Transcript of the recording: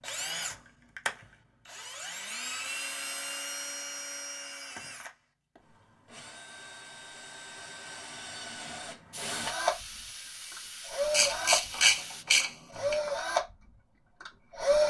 (no speech)